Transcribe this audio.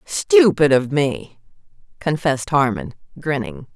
"Stupid of me," confessed Harmon, grinning.